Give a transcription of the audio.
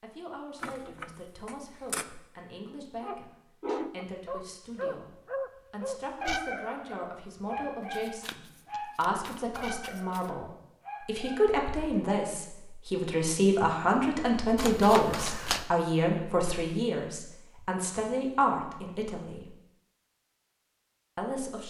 A few hours later, Mr. Thomas Hope, an English baker, entered his studio and struck with the grandeur of his model of Jason, asked the cost in marble. If he could obtain this, he would receive $120 a year for 3 years and study art in Italy. Alice of